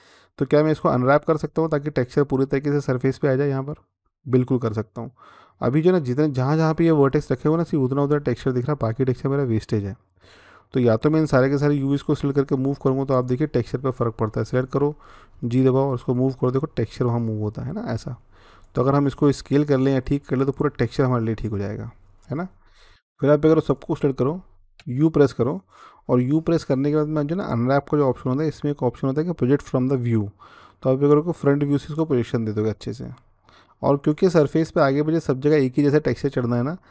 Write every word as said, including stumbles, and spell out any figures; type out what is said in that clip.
तो क्या मैं इसको अनरैप कर सकता हूँ ताकि टेक्सचर पूरी तरीके से सरफेस पे आ जाए यहाँ पर? बिल्कुल कर सकता हूँ। अभी जो ना जितने जहाँ जहाँ पे ये वर्टेक्स रखे हुए ना सिर्फ उतना उतना टेक्सचर दिख रहा है, बाकी टेक्सचर मेरा वेस्टेज है। तो या तो मैं इन सारे के सारे यूवीज़ को सिलेक्ट करके मूव करूँगा तो आप देखिए टेक्सचर पे फ़र्क पड़ता है। सिलेक्ट करो, जी दबाओ और उसको मूव करो, देखो टेक्सचर वहाँ मूव होता है ना ऐसा। तो अगर हम इसको स्केल कर लें या ठीक कर लें तो पूरा टेक्सचर हमारे लिए ठीक हो जाएगा, है ना। फिर आप क्या करो, सबको सिलेक्ट करो, यू प्रेस करो और यू प्रेस करने के बाद में जो ना अनरैप का जो ऑप्शन होता है इसमें एक ऑप्शन होता है कि प्रोजेक्ट फ्रॉम द व्यू। तो आप क्या करो, फ्रंट व्यू से इसको प्रोजेक्शन दे दोगे अच्छे से। और क्योंकि सरफेस पे आगे मुझे सब जगह एक ही जैसा टेक्सचर चढ़ना है ना,